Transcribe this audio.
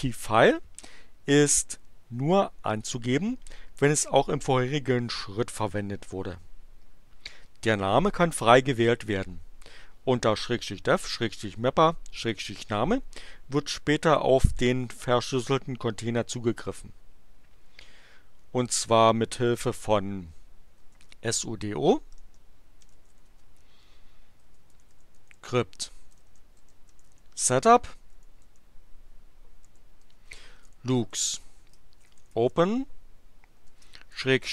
Key-File ist nur anzugeben, wenn es auch im vorherigen Schritt verwendet wurde. Der Name kann frei gewählt werden. Unter /dev/mapper /name wird später auf den verschlüsselten Container zugegriffen. Und zwar mit Hilfe von sudo crypt setup lux open